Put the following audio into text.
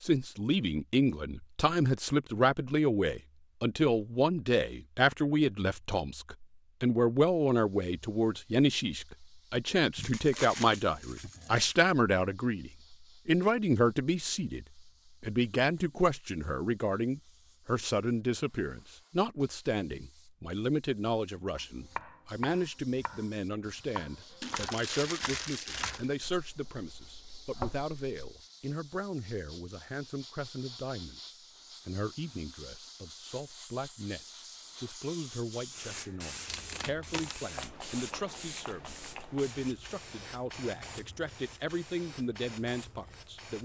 Since leaving England, time had slipped rapidly away, until one day after we had left Tomsk and were well on our way towards Yeniseysk, I chanced to take out my diary. I stammered out a greeting, inviting her to be seated, and began to question her regarding her sudden disappearance. Notwithstanding my limited knowledge of Russian, I managed to make the men understand that my servant was missing, and they searched the premises, but without avail. In her brown hair was a handsome crescent of diamonds, and her evening dress of soft black net disclosed her white chest and arms, carefully planned, and the trusty servant, who had been instructed how to act, extracted everything from the dead man's pockets that